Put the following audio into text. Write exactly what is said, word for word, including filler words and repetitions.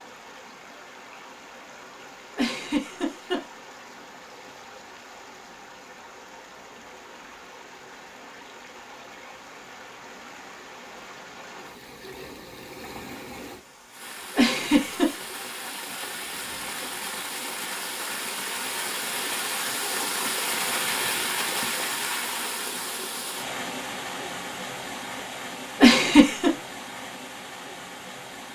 (no speech)